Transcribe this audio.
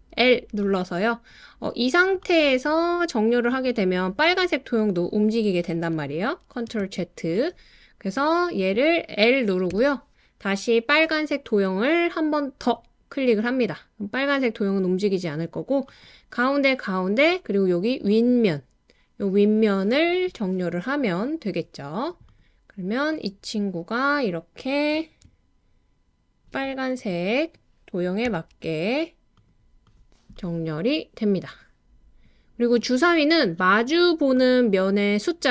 L 눌러서요. 이 상태에서 정렬을 하게 되면 빨간색 도형도 움직이게 된단 말이에요. 컨트롤 Z. 그래서 얘를 L 누르고요. 다시 빨간색 도형을 한 번 더 클릭을 합니다. 빨간색 도형은 움직이지 않을 거고 가운데 그리고 여기 윗면 이 윗면을 정렬을 하면 되겠죠. 그러면 이 친구가 이렇게 빨간색 도형에 맞게 정렬이 됩니다. 그리고 주사위는 마주 보는 면의 숫자